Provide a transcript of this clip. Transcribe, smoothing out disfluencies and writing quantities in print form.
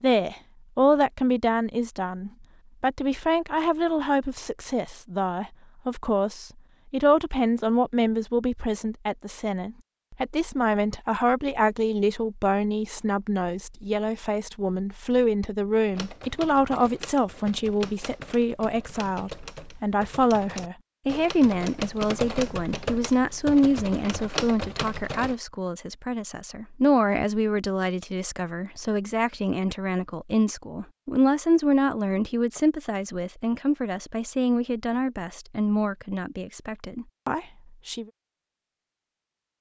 There, all that can be done is done. But to be frank, I have little hope of success, though, of course, it all depends on what members will be present at the Senate." At this moment a horribly ugly little bony, snub-nosed, yellow-faced woman flew into the room. It will alter of itself when she will be set free or exiled, and I follow her. A heavy man as well as a big one, he was not so amusing and so fluent a talker out of school as his predecessor, nor, as we were delighted to discover, so exacting and tyrannical in school. When lessons were not learned, he would sympathize with and comfort us by saying we had done our best and more could not be expected.